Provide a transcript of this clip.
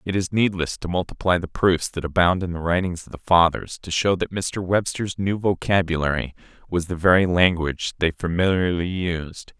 It is needless to multiply the proofs that abound in the writings of the Fathers to show that Mr. Webster's new vocabulary was the very language they familiarly used.